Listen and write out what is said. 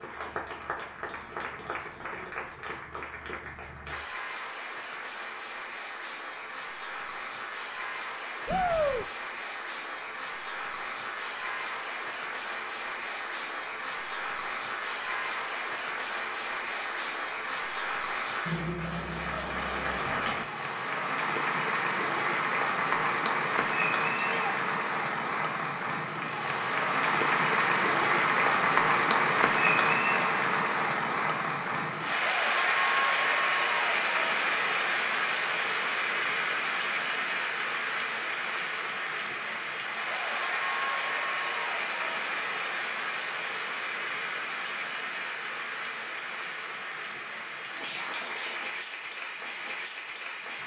(no speech)